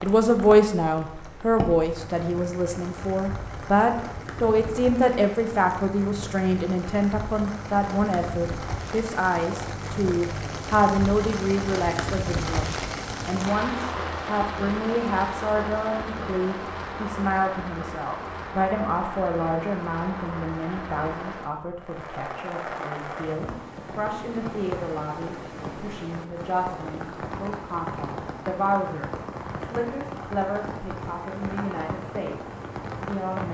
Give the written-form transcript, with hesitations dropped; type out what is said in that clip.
It was her voice now, her voice, that he was listening for, but, though it seemed that every faculty was strained and intent upon that one effort, his eyes, too, had in no degree relaxed their vigilance, and once, half grimly, half sardonically, he smiled to himself, writing off for a larger amount than the many thousands offered for the capture of Terry Field, the crush in the theatre lobby, the pushing, the jostling, the close contact, the voucher, the slickest, cleverest pickpocket in the United States, the automatic